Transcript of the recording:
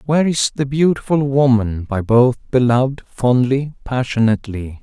Where is the beautiful woman by both beloved fondly, passionately?